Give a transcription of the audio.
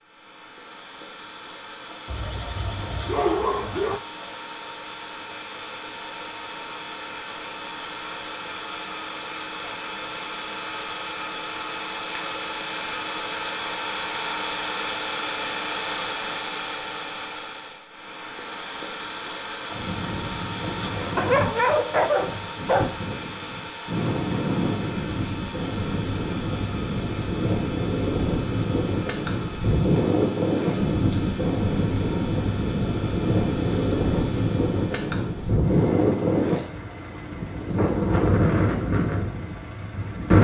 (no speech)